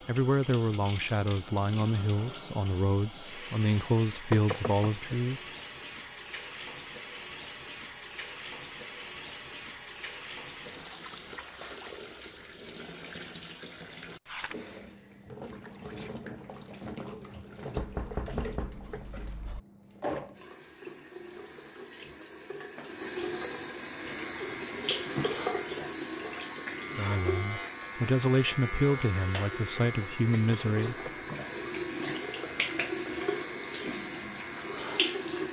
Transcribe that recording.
Everywhere there were long shadows lying on the hills, on the roads, on the enclosed fields of olive trees. The desolation appealed to him like the sight of human misery.